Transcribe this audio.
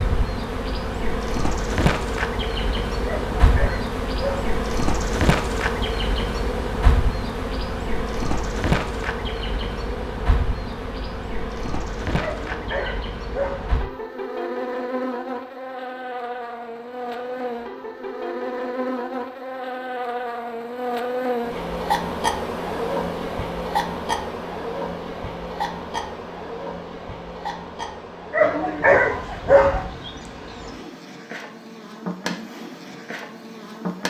(no speech)